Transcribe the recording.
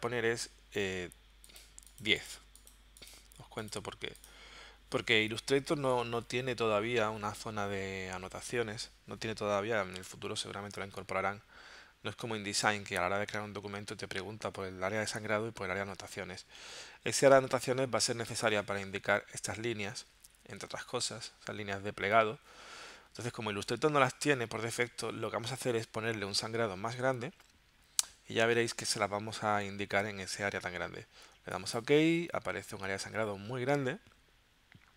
poner es 10. Os cuento por qué. Porque Illustrator no tiene todavía una zona de anotaciones, no tiene todavía, en el futuro seguramente la incorporarán. No es como InDesign, que a la hora de crear un documento te pregunta por el área de sangrado y por el área de anotaciones. Ese área de anotaciones va a ser necesaria para indicar estas líneas, entre otras cosas, esas líneas de plegado. Entonces, como Illustrator no las tiene por defecto, lo que vamos a hacer es ponerle un sangrado más grande y ya veréis que se las vamos a indicar en ese área tan grande. Le damos a OK, aparece un área de sangrado muy grande